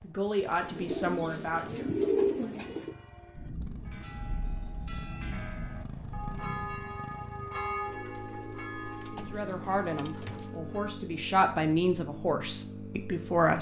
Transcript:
The gully ought to be somewhere about here. Seems rather hard in him. A horse to be shot by means of a horse. Before us.